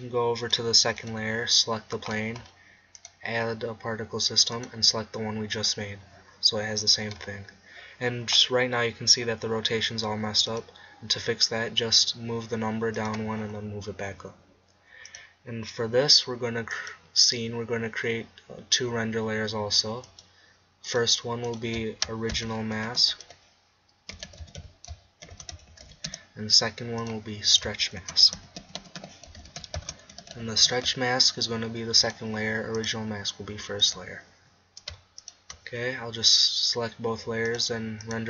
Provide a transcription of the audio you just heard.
Go over to the second layer, select the plane, add a particle system, and select the one we just made, so it has the same thing. And just right now you can see that the rotation's all messed up, and to fix that, just move the number down one and then move it back up. And for this we're going to create 2 render layers also. First one will be original mask, and the second one will be stretch mask. And the stretch mask is going to be the second layer, original mask will be first layer. Okay, I'll just select both layers and render